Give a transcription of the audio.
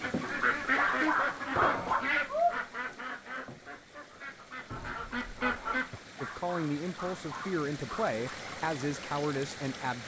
With calling the impulse of fear into play, as is cowardice and abject